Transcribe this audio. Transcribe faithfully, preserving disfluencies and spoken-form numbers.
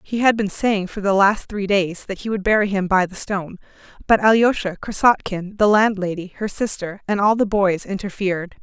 He had been saying for the last three days that he would bury him by the stone, but Alyosha, Krasotkin, the landlady, her sister, and all the boys interfered.